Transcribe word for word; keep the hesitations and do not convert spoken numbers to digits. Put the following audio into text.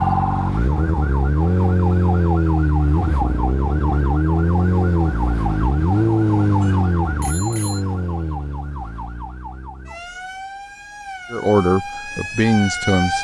Order of beings to himself.